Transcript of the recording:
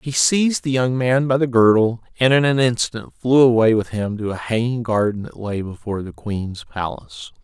He seized the young man by the girdle, and in an instant flew away with him to a hanging garden that lay before the queen's palace.